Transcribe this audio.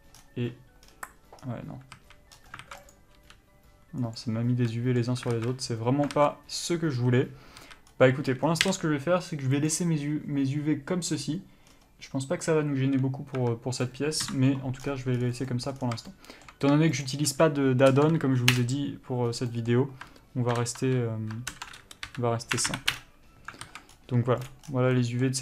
Et... ouais, non. Non, ça m'a mis des UV les uns sur les autres. C'est vraiment pas ce que je voulais. Bah écoutez, pour l'instant, ce que je vais faire, c'est que je vais laisser mes UV comme ceci. Je pense pas que ça va nous gêner beaucoup pour cette pièce, mais en tout cas, je vais les laisser comme ça pour l'instant. Étant donné que j'utilise pas d'add-on, comme je vous ai dit pour cette vidéo, on va rester simple. Donc voilà les UV de